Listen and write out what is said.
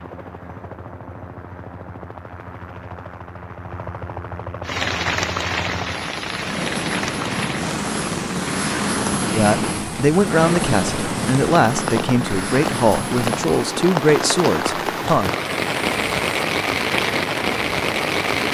They went round the castle, and at last they came to a great hall where the Troll's 2 great swords hung.